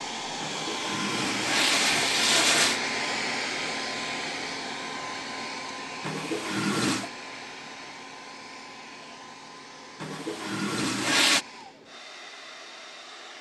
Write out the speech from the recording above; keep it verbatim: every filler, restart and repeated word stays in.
(no speech)